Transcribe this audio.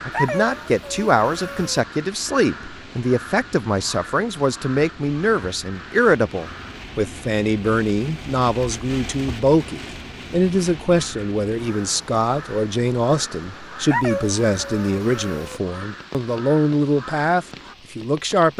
I could not get 2 hours of consecutive sleep, and the effect of my sufferings was to make me nervous and irritable. With Fanny Burney, novels grew too bulky, and it is a question whether even Scott or Jane Austen should be possessed in the original form. The Lone Little Path, if you look sharp